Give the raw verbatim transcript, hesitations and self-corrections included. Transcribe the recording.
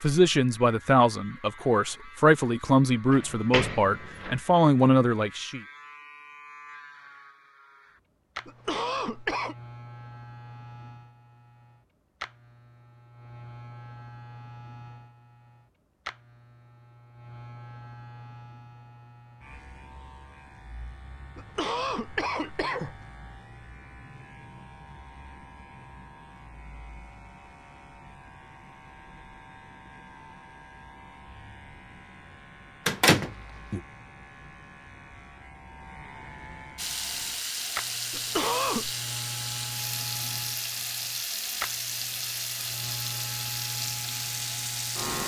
Physicians by the thousand, of course, frightfully clumsy brutes for the most part, and following one another like sheep.